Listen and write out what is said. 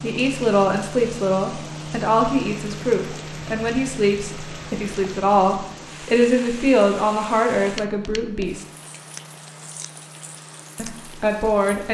He eats little and sleeps little, and all he eats is fruit. And when he sleeps, if he sleeps at all, it is in the field on the hard earth like a brute beast, bored,